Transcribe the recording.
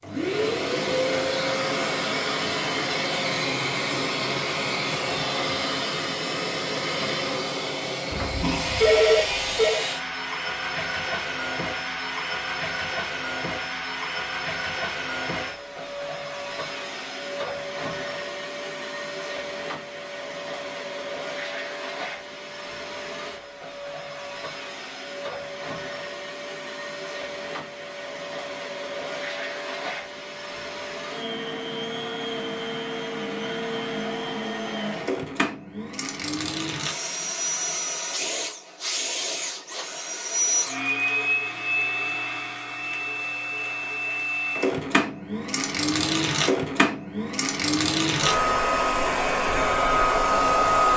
(no speech)